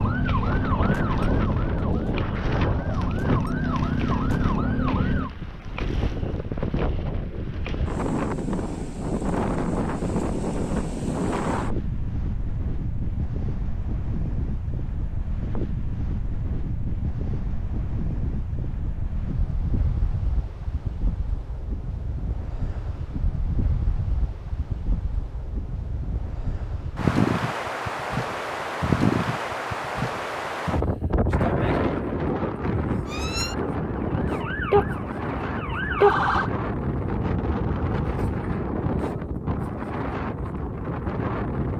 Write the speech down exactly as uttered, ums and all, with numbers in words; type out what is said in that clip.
(no speech)